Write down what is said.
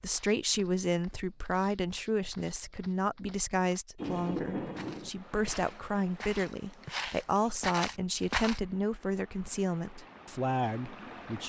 The strait she was in through pride and shrewishness could not be disguised longer. She burst out crying bitterly. They all saw it, and she attempted no further concealment. Flag, which